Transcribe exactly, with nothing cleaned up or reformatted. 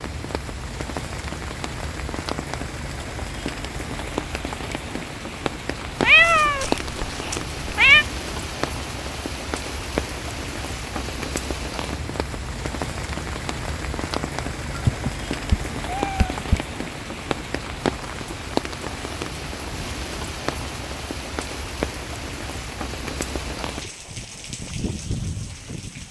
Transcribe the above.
(no speech)